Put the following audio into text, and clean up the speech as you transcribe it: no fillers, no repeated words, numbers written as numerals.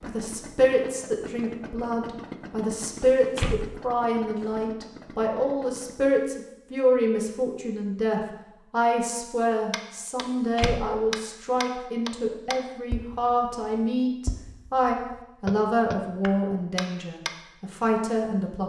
by the spirits that drink blood, by the spirits that cry in the night, by all the spirits of fury, misfortune and death, I swear someday I will strike into every heart I meet. I, a lover of war and danger, a fighter and a plotter.